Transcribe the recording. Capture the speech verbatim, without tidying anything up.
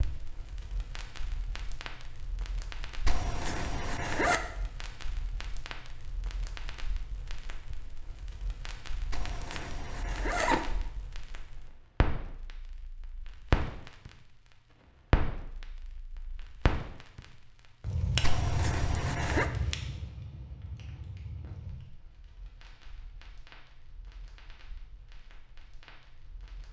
(no speech)